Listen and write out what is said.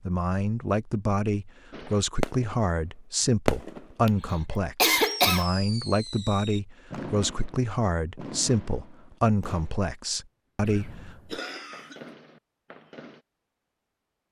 The mind, like the body, grows quickly hard, simple, uncomplex. The mind, like the body, grows quickly hard, simple, uncomplex. Body